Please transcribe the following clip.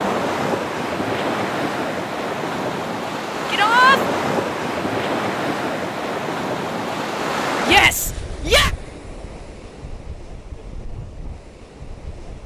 Get off! Yes! Yeah!